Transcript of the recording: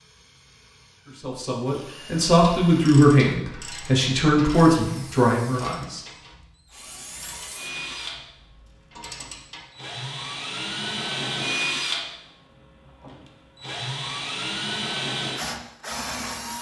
herself somewhat and softly withdrew her hand as she turned towards me, drying her eyes.